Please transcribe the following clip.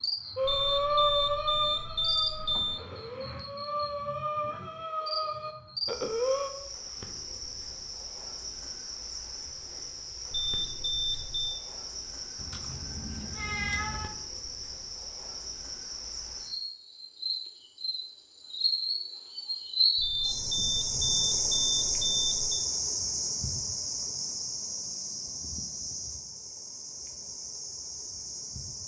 (no speech)